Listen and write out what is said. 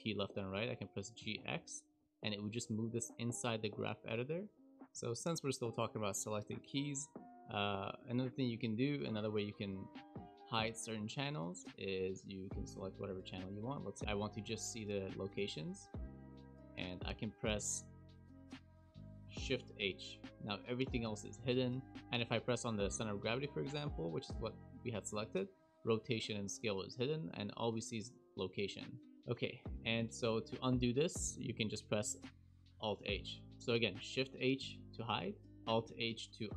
key left and right, I can press GX and it would just move this inside the graph editor. So since we're still talking about selected keys, another thing you can do, another way you can hide certain channels is you can select whatever channel you want. Let's say I want to just see the locations, and I can press Shift H. Now everything else is hidden, and if I press on the center of gravity, for example, which is what we had selected, rotation and scale is hidden, and all we see is location. Okay, and so to undo this, you can just press Alt H. So again, Shift H to hide, Alt H to